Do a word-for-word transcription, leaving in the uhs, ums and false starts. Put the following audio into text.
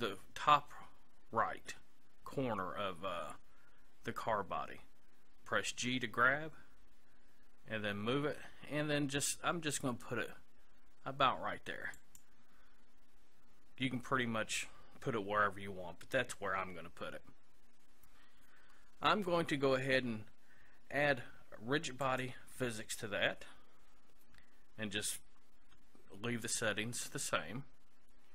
the top right corner of uh, the car body. Press G to grab, and then move it, and then just I'm just going to put it about right there. You can pretty much put it wherever you want, but that's where I'm going to put it. I'm going to go ahead and add rigid body physics to that, and just leave the settings the same.